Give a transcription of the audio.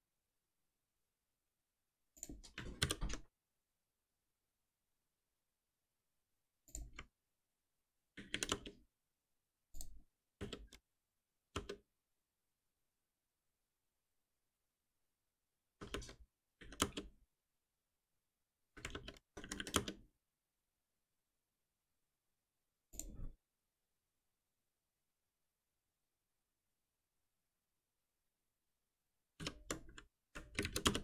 (no speech)